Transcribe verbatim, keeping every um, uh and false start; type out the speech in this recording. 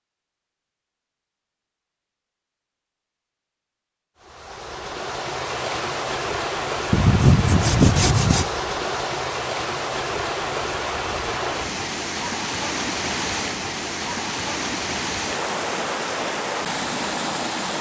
(no speech)